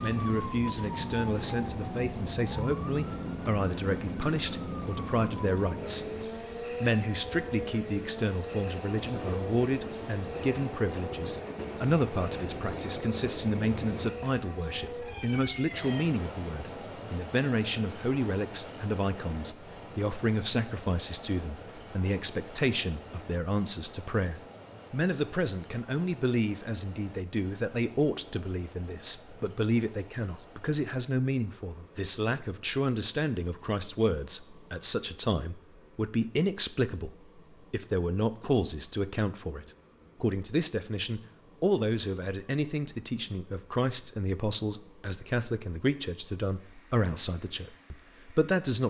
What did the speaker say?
Men who refuse an external assent to the faith and say so openly are either directly punished or deprived of their rights. Men who strictly keep the external forms of religion are rewarded and given privileges. Another part of its practice consists in the maintenance of idol worship, in the most literal meaning of the word, in the veneration of holy relics and of icons, the offering of sacrifices to them, and the expectation of their answers to prayer. Men of the present can only believe, as indeed they do, that they ought to believe in this, but believe it they cannot, because it has no meaning for them. This lack of true understanding of Christ's words, at such a time, would be inexplicable if there were not causes to account for it. According to this definition, all those who have added anything to the teaching of Christ and the Apostles, as the Catholic and the Greek Church have done, are outside the Church. But that does not